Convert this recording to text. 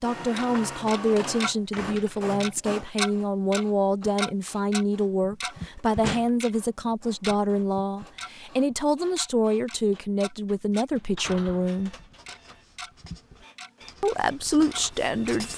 Dr. Holmes called their attention to the beautiful landscape hanging on one wall done in fine needlework by the hands of his accomplished daughter-in-law, and he told them a story or two connected with another picture in the room. No absolute standards